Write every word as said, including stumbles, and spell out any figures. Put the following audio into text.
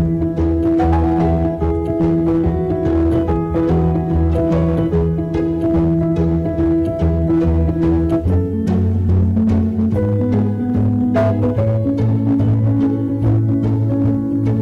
(no speech)